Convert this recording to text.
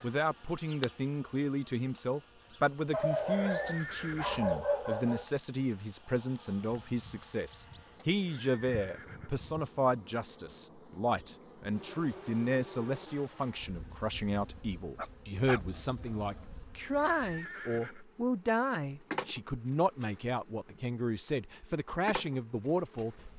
without putting the thing clearly to himself, but with a confused intuition of the necessity of his presence and of his success. He, Javert, personified justice, light, and truth in their celestial function of crushing out evil. She heard was something like, "Try, or we'll die." She could not make out what the kangaroo said, for the crashing of the waterfall